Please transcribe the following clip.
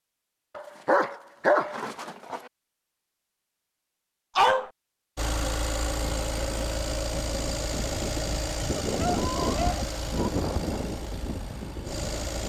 (no speech)